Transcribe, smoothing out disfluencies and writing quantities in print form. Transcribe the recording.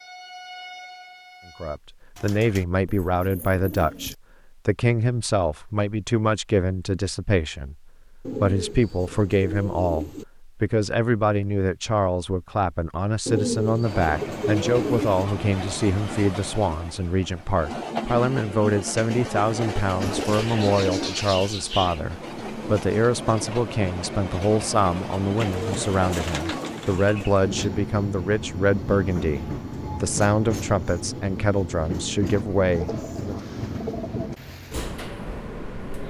Bankrupt. The navy might be routed by the Dutch. The king himself might be too much given to dissipation. But his people forgave him all, because everybody knew that Charles would clap an honest citizen on the back and joke with all who came to see him feed the swans in Regent Park. Parliament voted £70,000 for a memorial to Charles's father, but the irresponsible king spent the whole sum on the women who surrounded him. The red blood should become the rich red burgundy. The sound of trumpets and kettle drums should give way